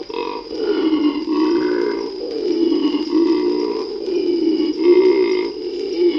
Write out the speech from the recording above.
(no speech)